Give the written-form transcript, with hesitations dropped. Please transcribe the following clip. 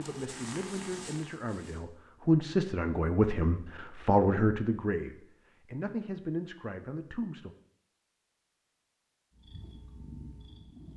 But Mr. Midwinter and Mr. Armadale, who insisted on going with him, followed her to the grave, and nothing has been inscribed on the tombstone.